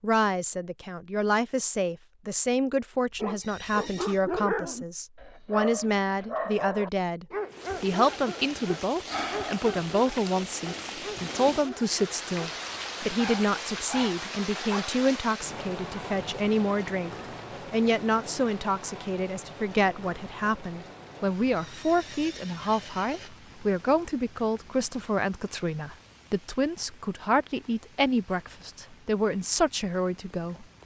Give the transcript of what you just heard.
"Rise," said the count, "your life is safe. The same good fortune has not happened to your accomplices. One is mad, the other dead." He helped them into the boat and put them both on one seat, and told them to sit still. But he did not succeed, and became too intoxicated to fetch any more drink, and yet not so intoxicated as to forget what had happened. When we are 4 feet and a half high, we are going to be called Christopher and Katrina. The twins could hardly eat any breakfast, they were in such a hurry to go.